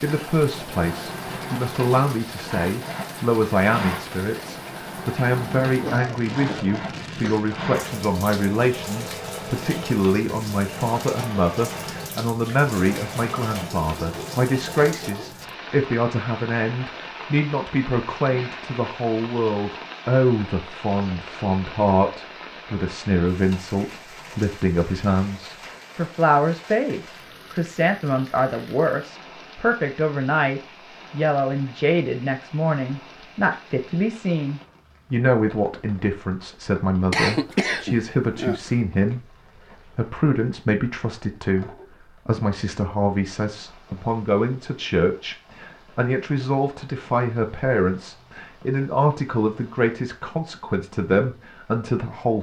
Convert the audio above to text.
In the first place, you must allow me to say, low as I am in spirits, that I am very angry with you for your reflections on my relations, particularly on my father and mother, and on the memory of my grandfather. My disgraces, if they are to have an end, need not be proclaimed to the whole world. Oh, the fond, fond heart, with a sneer of insult, lifting up his hands. For flowers fade. Chrysanthemums are the worst. Perfect overnight, yellow and jaded next morning, not fit to be seen. You know with what indifference, said my mother, she has hitherto seen him. Her prudence may be trusted to, as my sister Harvey says, upon going to church, and yet resolved to defy her parents in an article of the greatest consequence to them and to the whole